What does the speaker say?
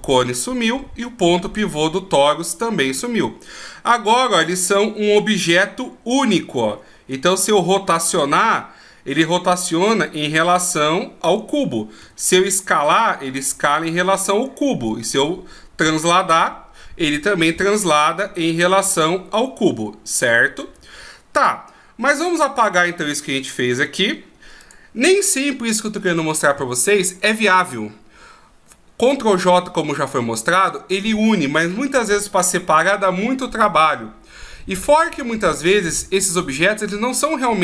cone sumiu e o ponto pivô do torus também sumiu. Agora, ó, eles são um objeto único, ó. Então, se eu rotacionar, ele rotaciona em relação ao cubo. Se eu escalar, ele escala em relação ao cubo. E se eu transladar, ele também translada em relação ao cubo, certo? Tá, mas vamos apagar então isso que a gente fez aqui. Nem sempre isso que eu estou querendo mostrar para vocês é viável. Ctrl J, como já foi mostrado, ele une, mas muitas vezes para separar dá muito trabalho. E fora que muitas vezes esses objetos eles não são realmente